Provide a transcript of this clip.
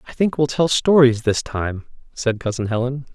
"I think we'll tell stories this time," said Cousin Helen.